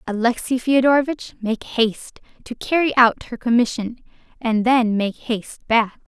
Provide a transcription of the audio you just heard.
Alexei Fyodorovich, make haste to carry out her commission, and then make haste back.